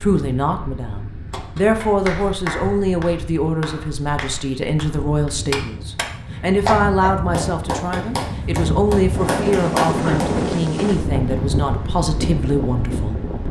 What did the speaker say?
Truly not, madame. Therefore the horses only await the orders of His Majesty to enter the royal stables. And if I allowed myself to try them, it was only for fear of offering to the king anything that was not positively wonderful.